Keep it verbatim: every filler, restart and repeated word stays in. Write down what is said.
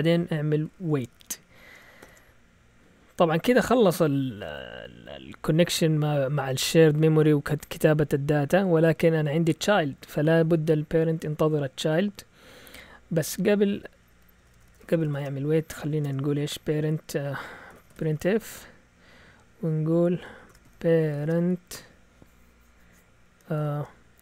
بعدين اعمل wait. طبعا كده خلص الكونكشن مع الشيرد ميموري وكتابة الداتا، ولكن انا عندي تشايلد فلا بد البيرنت ينتظر التشايلد. بس قبل قبل ما يعمل ويت خلينا نقول ايش بيرنت printf ونقول parent uh,